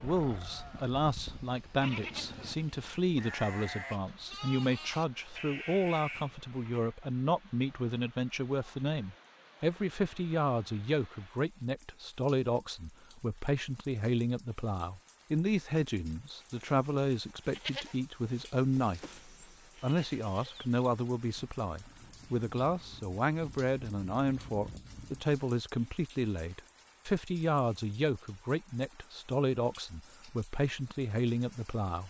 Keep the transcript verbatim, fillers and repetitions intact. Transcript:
Wolves, alas, like bandits, seem to flee the traveller's advance, and you may trudge through all our comfortable Europe and not meet with an adventure worth the name. Every fifty yards a yoke of great-necked, stolid oxen were patiently hailing at the plough. In these hedge-inns the traveller is expected to eat with his own knife. Unless he ask, no other will be supplied. With a glass, a wang of bread, and an iron fork, the table is completely laid. Fifty yards a yoke of great-necked, stolid oxen were patiently hailing at the plough.